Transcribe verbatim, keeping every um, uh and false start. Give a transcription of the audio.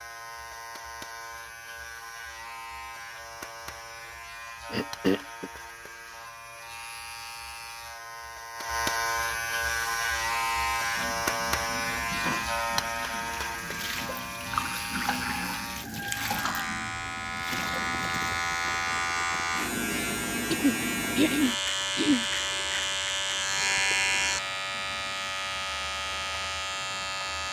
(no speech)